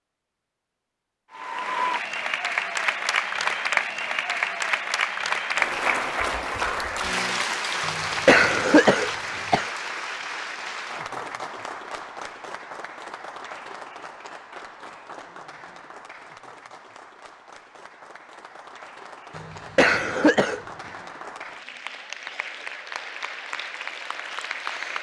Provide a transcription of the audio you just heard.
(no speech)